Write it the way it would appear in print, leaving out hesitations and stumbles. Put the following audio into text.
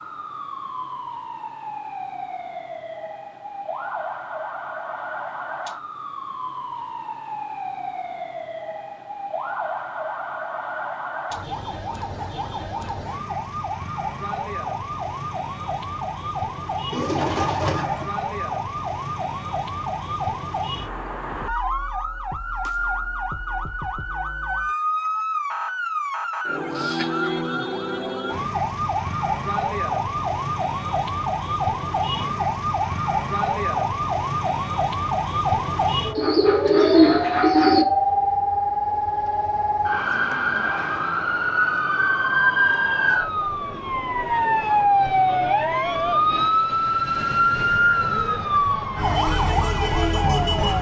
(no speech)